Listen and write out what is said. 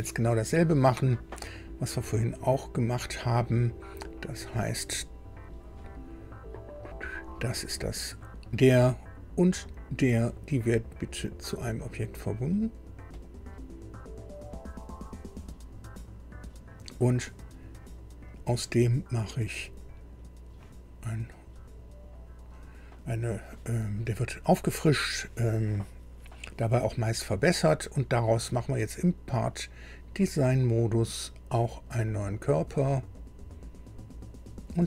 Jetzt genau dasselbe machen, was wir vorhin auch gemacht haben. Das heißt, das ist das. Der und der, die werden bitte zu einem Objekt verbunden. Und aus dem mache ich der wird aufgefrischt, dabei auch meist verbessert, und daraus machen wir jetzt im Part Design Modus auch einen neuen Körper. Und